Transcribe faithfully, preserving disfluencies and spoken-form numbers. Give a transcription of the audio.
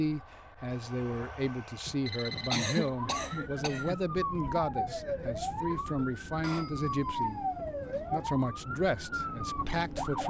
as they were able to see her at Bun Hill, was a weather-bitten goddess as free from refinement as a gypsy, not so much dressed as packed for